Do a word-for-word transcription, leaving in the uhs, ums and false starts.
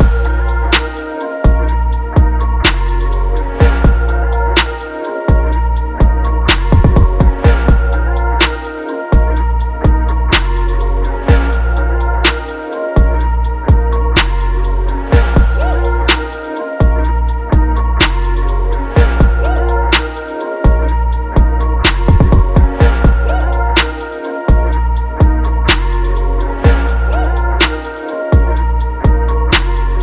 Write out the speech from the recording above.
(no speech)